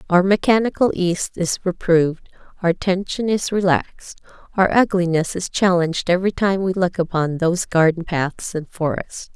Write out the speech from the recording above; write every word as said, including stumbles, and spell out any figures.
Our mechanical ease is reproved, our tension is relaxed, our ugliness is challenged every time we look upon those garden paths and forests.